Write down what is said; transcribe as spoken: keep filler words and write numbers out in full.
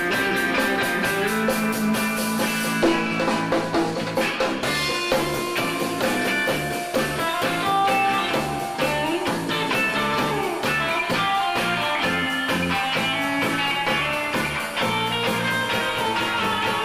(no speech)